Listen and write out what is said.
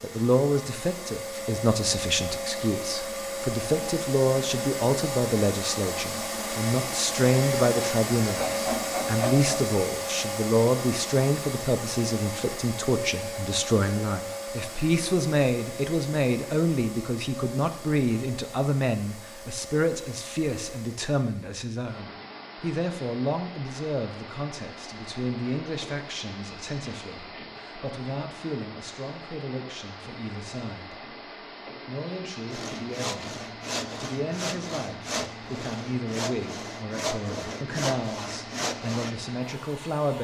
That the law was defective is not a sufficient excuse, for defective laws should be altered by the legislature, and not strained by the tribunals, and least of all should the law be strained for the purposes of inflicting torture and destroying life. If peace was made, it was made only because he could not breathe into other men a spirit as fierce and determined as his own. He therefore long observed the contest between the English factions attentively, but without feeling a strong predilection for either side, nor in truth to the end of his life become either a Whig or a Tory. The canals and on the symmetrical flower beds